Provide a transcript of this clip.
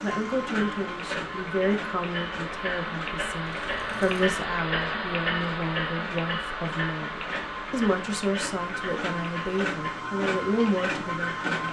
My Uncle Juniper shall be very calmly and terribly, he said. From this hour we are no longer wife of man. Mrs. Montresor saw to it that I obeyed her, and I went no more to the red carpet.